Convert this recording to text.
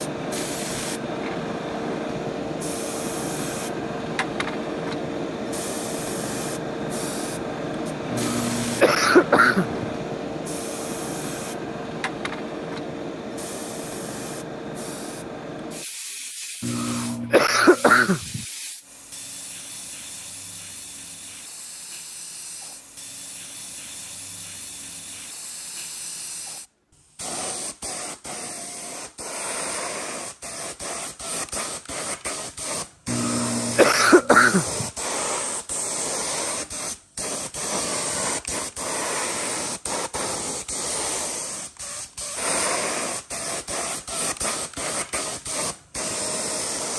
(no speech)